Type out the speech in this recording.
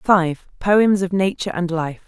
5. Poems of nature and life.